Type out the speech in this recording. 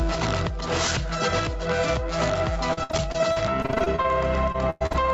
(no speech)